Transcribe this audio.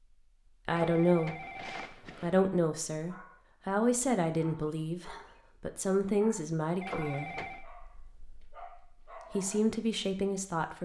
I don't know. I don't know, sir. I always said I didn't believe, but some things is mighty queer. He seemed to be shaping his thought for